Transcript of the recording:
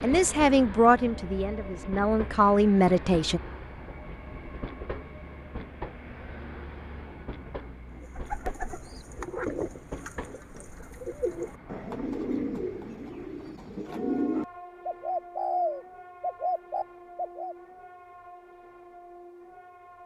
and this having brought him to the end of his melancholy meditation.